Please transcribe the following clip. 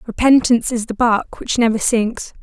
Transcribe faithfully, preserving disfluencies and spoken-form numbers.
Repentance is the bark which never sinks,